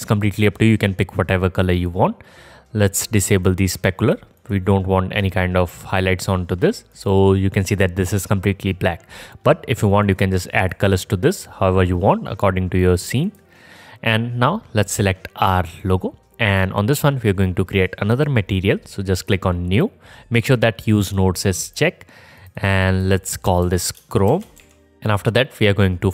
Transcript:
It's completely up to you. You can pick whatever color you want. Let's disable the specular. We don't want any kind of highlights onto this. So you can see that this is completely black. But if you want, you can just add colors to this however you want according to your scene. And now let's select our logo. And on this one, we're going to create another material. So just click on new. Make sure that use nodes is check. And let's call this chrome. And after that, we are going to